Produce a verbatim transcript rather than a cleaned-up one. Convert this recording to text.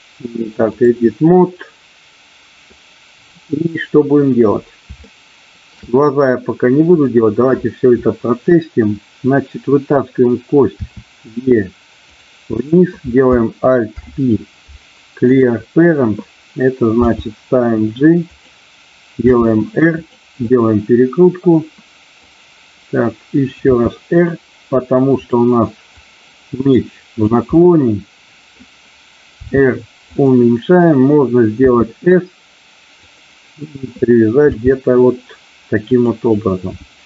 Так, edit mode. И что будем делать? Глаза я пока не буду делать. Давайте все это протестим. Значит, вытаскиваем кость Е вниз. Делаем Alt-I. Clear Parent. Это значит ставим G. Делаем R. Делаем перекрутку. Так, еще раз R. Потому что у нас меч в наклоне. R уменьшаем. Можно сделать S. И привязать где-то вот таким вот образом.